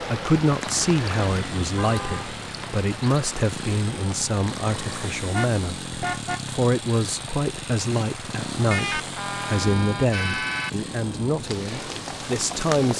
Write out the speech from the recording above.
I could not see how it was lighted, but it must have been in some artificial manner, for it was quite as light at night as in the day, and not in this time's